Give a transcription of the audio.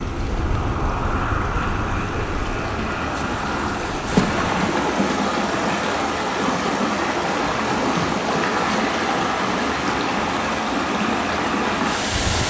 (no speech)